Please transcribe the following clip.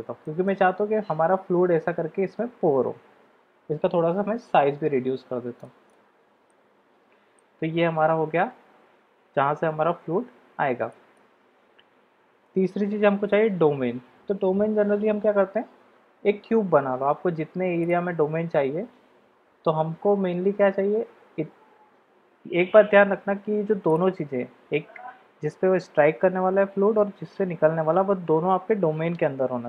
क्योंकि मैं चाहता हूँ कि हमारा फ्लूइड ऐसा करके इसमें पोर हो। इसका थोड़ा सा मैं साइज़ भी रिड्यूस कर देता हूँ। तो ये हमारा हो गया जहाँ से हमारा फ्लूइड आएगा। तीसरी चीज़ हमको चाहिए डोमेन। तो डोमेन जनरली हम क्या करते हैं, एक क्यूब बना लो। आपको जितने एरिया में डोमेन चाहिए, तो हमको मेनली क्या चाहिए, एक बात ध्यान रखना कि जो दोनों चीज़ें, एक जिस पे वो स्ट्राइक करने वाला है फ्लूइड और जिससे निकलने वाला, वो दोनों आपके डोमेन के अंदर होना